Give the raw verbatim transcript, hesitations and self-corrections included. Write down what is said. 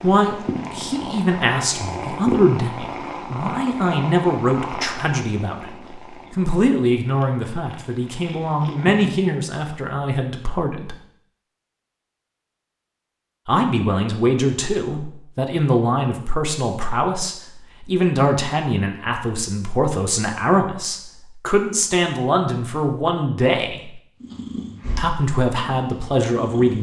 Why, he even asked me the other day why I never wrote a tragedy about him, completely ignoring the fact that he came along many years after I had departed. I'd be willing to wager, too, that in the line of personal prowess, even D'Artagnan and Athos and Porthos and Aramis couldn't stand London for one day. Happen to have had the pleasure of reading